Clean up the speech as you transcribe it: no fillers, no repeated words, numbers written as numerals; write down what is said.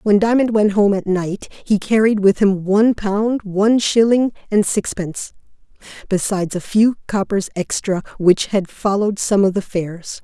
When Diamond went home at night, he carried with him 1 pound, 1 shilling, and 6pence, besides a few coppers extra which had followed some of the fares.